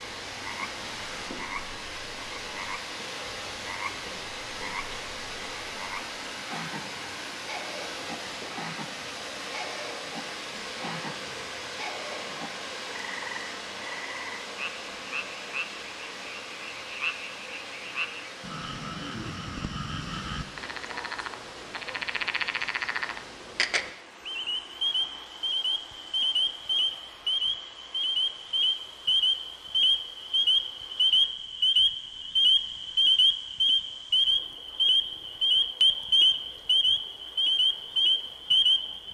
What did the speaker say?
(no speech)